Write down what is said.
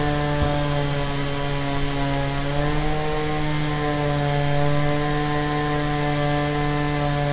(no speech)